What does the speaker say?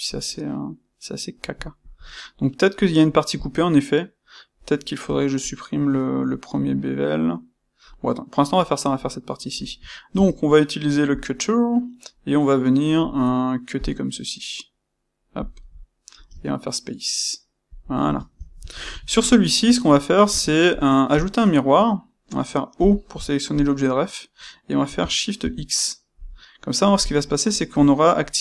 puis c'est assez caca. Donc peut-être qu'il y a une partie coupée en effet, peut-être qu'il faudrait que je supprime le premier bevel. Bon attends, pour l'instant on va faire cette partie-ci. Donc on va utiliser le cutter, et on va venir cutter comme ceci. Hop. Et on va faire space. Voilà. Sur celui-ci, ce qu'on va faire, c'est ajouter un miroir. On va faire O pour sélectionner l'objet de ref, et on va faire Shift X. Comme ça, ce qui va se passer, c'est qu'on aura activé